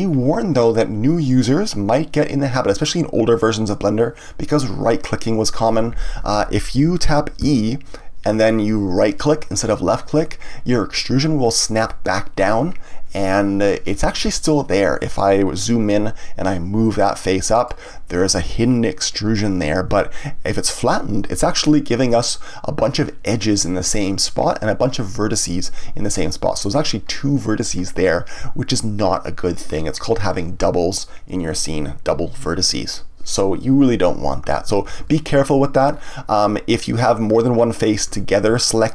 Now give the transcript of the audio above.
Be warned though that new users might get in the habit, especially in older versions of Blender, because right-clicking was common. If you tap E and then you right-click instead of left-click, your extrusion will snap back down, and it's actually still there. If I zoom in and I move that face up, there is a hidden extrusion there, but if it's flattened, it's actually giving us a bunch of edges in the same spot and a bunch of vertices in the same spot. So there's actually 2 vertices there, which is not a good thing. It's called having doubles in your scene, double vertices. So you really don't want that. So be careful with that. If you have more than one face together selected,